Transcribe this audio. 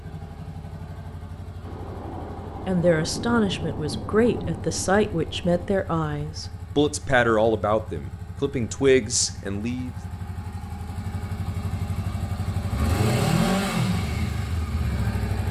And their astonishment was great at the sight which met their eyes. Bullets patter all about them, clipping twigs and leaves.